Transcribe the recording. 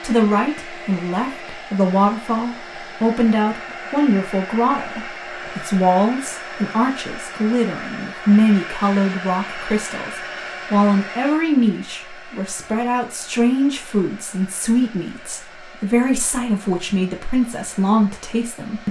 To the right and left of the waterfall opened out a wonderful grotto, its walls and arches glittering with many-colored rock crystals, while in every niche were spread out strange fruits and sweetmeats, the very sight of which made the princess long to taste them.